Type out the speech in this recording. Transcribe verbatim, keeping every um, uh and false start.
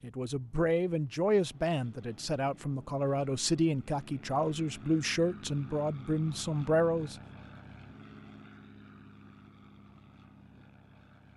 It was a brave and joyous band that had set out from the Colorado City in khaki trousers, blue shirts, and broad-brimmed sombreros.